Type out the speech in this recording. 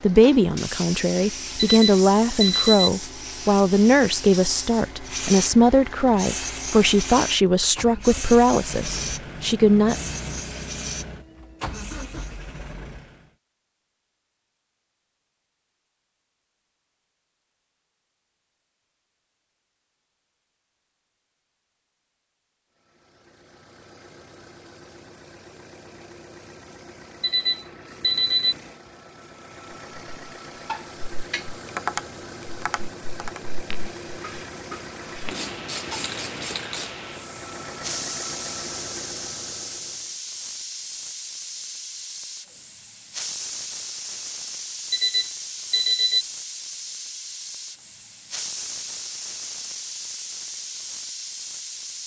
The baby, on the contrary, began to laugh and crow, while the nurse gave a start and a smothered cry, for she thought she was struck with paralysis. She could not...